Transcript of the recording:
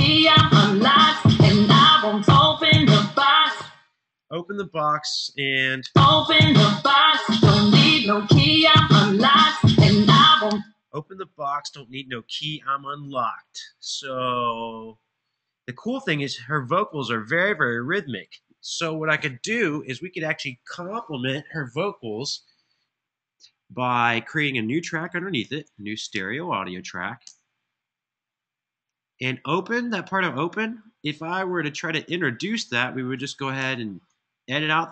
I'm lost and I won't open the box. Open the box and open the box. Don't need no key. I'm unlocked and I won't open the box. Don't need no key. I'm unlocked. So the cool thing is her vocals are very, very rhythmic. So what I could do is we could actually complement her vocals by creating a new track underneath it, new stereo audio track. And open, that part of open, if I were to try to introduce that, we would just go ahead and edit out